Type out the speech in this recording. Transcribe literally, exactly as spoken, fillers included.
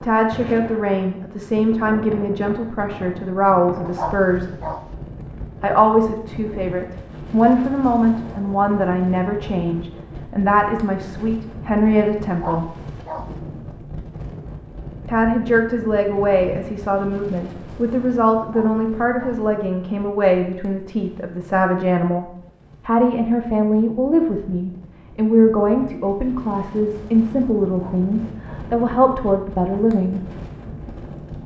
Tad shook out the rein, at the same time giving a gentle pressure to the rowels of his spurs. I always have two favorites, one for the moment and one that I never change, and that is my sweet Henrietta Temple. Tad had jerked his leg away as he saw the movement, with the result that only part of his legging came away between the teeth of the savage animal. Hattie and her family will live with me, and we are going to open classes in simple little things that will help toward better living.